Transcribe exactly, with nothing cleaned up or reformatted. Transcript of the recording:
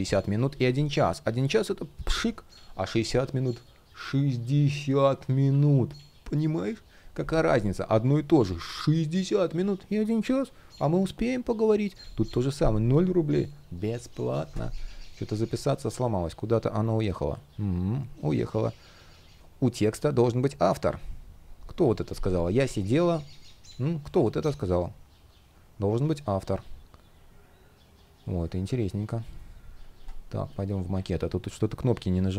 шестьдесят минут и один час. один час это пшик, а шестьдесят минут. шестьдесят минут. Понимаешь? Какая разница? Одно и то же. шестьдесят минут и один час. А мы успеем поговорить. Тут то же самое. ноль рублей. Бесплатно. Что-то записаться сломалось. Куда-то оно уехало. М-м, уехало. У текста должен быть автор. Кто вот это сказала? Я сидела. М-м, кто вот это сказала? Должен быть автор. Вот, интересненько. Так, пойдем в макет. А тут что-то кнопки не нажимаю.